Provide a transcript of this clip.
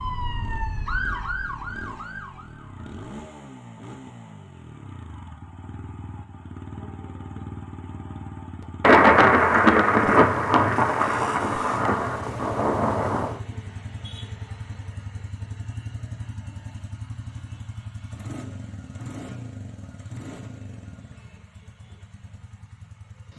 (no speech)